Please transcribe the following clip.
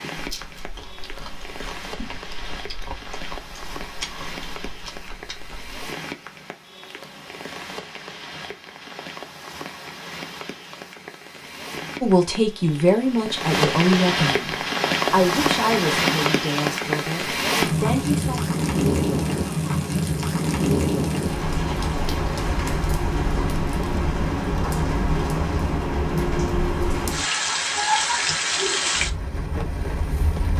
Will take you very much at your own reckoning. I wish I was Lady Dale's brother. Then he thought.